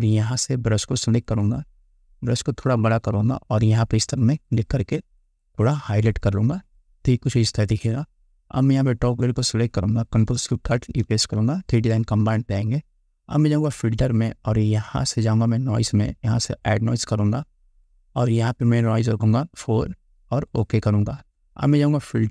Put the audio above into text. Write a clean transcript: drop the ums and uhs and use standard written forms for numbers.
यहाँ से ब्रश को सेलेक्ट करूँगा, ब्रश को थोड़ा बड़ा करूँगा और यहाँ पे इस तरह में क्लिक करके थोड़ा हाईलाइट कर लूँगा। तो ये कुछ इस तरह दिखेगा। अब मैं यहाँ पे टॉप लेयर को सिलेक्ट करूँगा, Ctrl+Shift+3 प्रेस करूँगा, 3 डिज़ाइन कंबाइंड रहेंगे। अब मैं जाऊँगा फिल्टर में और यहाँ से जाऊँगा मैं नॉइस में, यहाँ से ऐड नॉइस करूँगा और यहाँ पे मैं नॉइस रखूँगा 4 और ओके करूँगा। अब मैं जाऊँगा